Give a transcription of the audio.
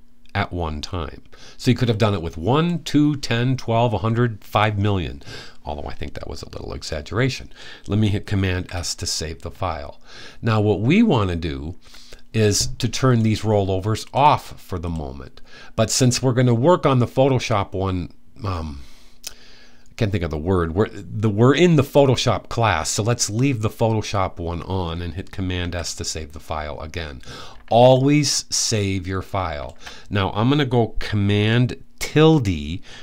at one time. So you could have done it with 1, 2, 10, 12, 100, 5 million. Although I think that was a little exaggeration. Let me hit Command S to save the file. Now what we want to do is to turn these rollovers off for the moment. But since we're going to work on the Photoshop one, I can't think of the word. We're in the Photoshop class, so let's leave the Photoshop one on and hit Command S to save the file again. Always save your file. Now I'm going to go Command tilde,